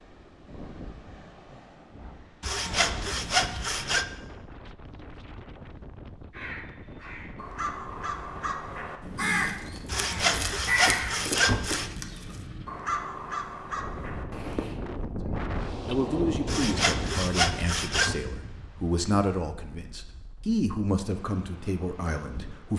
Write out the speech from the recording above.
I will do as you please, said the guardian, answered the sailor, who was not at all convinced. He who must have come to Tabor Island, who